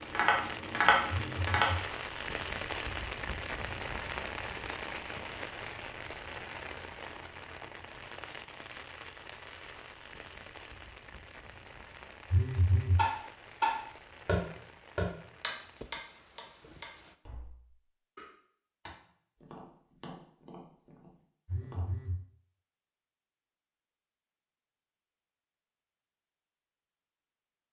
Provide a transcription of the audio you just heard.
(no speech)